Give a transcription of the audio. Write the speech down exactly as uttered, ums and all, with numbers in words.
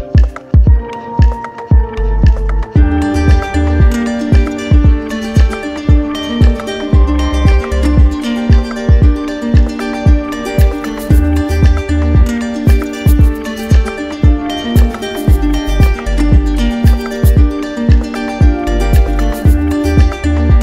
(no speech)